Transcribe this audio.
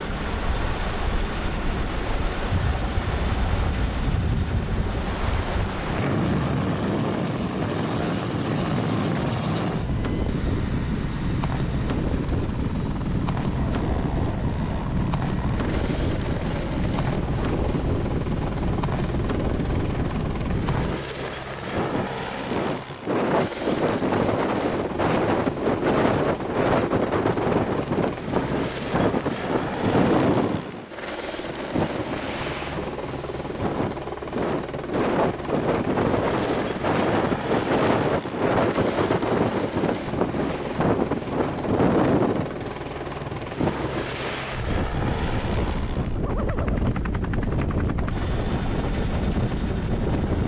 (no speech)